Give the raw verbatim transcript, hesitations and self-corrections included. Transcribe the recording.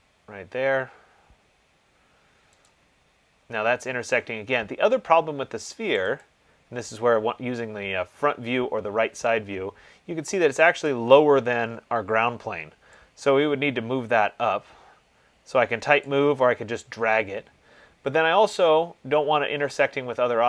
right there. Now that's intersecting again. The other problem with the sphere, and this is where using the uh, front view or the right side view, you can see that it's actually lower than our ground plane. So we would need to move that up. So I can type move or I could just drag it. But then I also don't want it intersecting with other